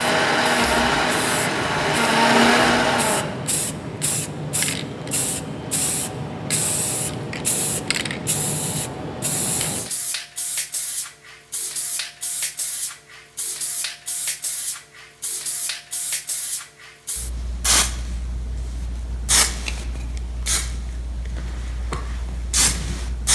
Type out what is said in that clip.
(no speech)